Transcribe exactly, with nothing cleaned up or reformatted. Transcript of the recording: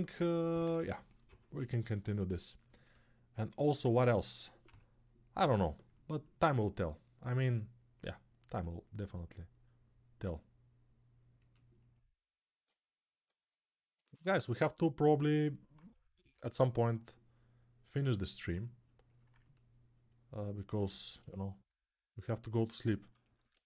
Uh, yeah, we can continue this. And also, what else? I don't know, but time will tell. I mean, yeah, time will definitely tell. Guys, we have to probably, at some point, finish the stream. Uh, because, you know, we have to go to sleep.